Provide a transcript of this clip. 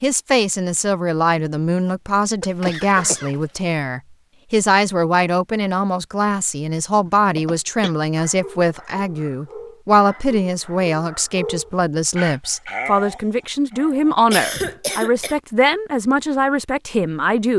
His face in the silvery light of the moon looked positively ghastly with terror. His eyes were wide open and almost glassy, and his whole body was trembling as if with ague, while a piteous wail escaped his bloodless lips. Father's convictions do him honor. I respect them as much as I respect him, I do.